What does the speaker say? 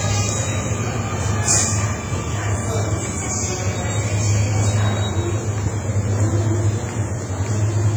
(no speech)